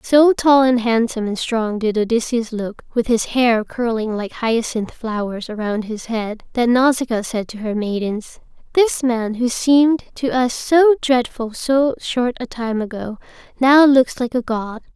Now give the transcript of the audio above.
So tall and handsome and strong did Odysseus look, with his hair curling like hyacinth flowers around his head, that Nausicaa said to her maidens, "This man, who seemed to us so dreadful so short a time ago, now looks like a god."